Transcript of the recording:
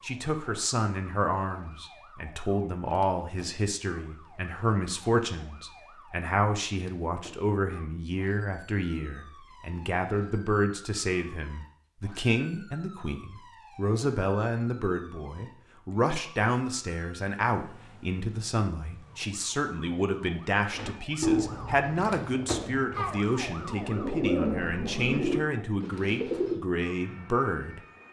She took her son in her arms and told them all his history and her misfortunes, and how she had watched over him year after year and gathered the birds to save him. The king and the queen, Rosabella and the bird boy, rushed down the stairs and out into the sunlight. She certainly would have been dashed to pieces had not a good spirit of the ocean taken pity on her and changed her into a great gray bird.